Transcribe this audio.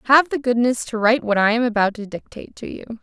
Have the goodness to write what I am about to dictate to you.